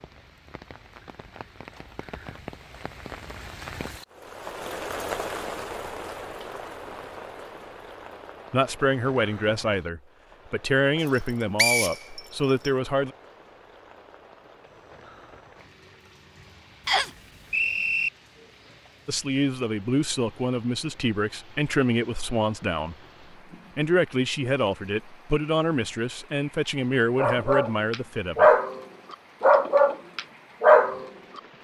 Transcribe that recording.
Not sparing her wedding dress either, but tearing and ripping them all up, so that there was hardly... the sleeves of a blue silk one of Mrs. Tebrick's and trimming it with swan's down. And directly she had altered it, put it on her mistress, and fetching a mirror would have her admire the fit of it.